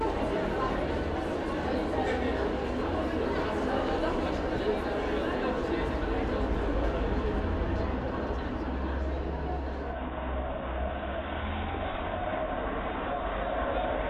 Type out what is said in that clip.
(no speech)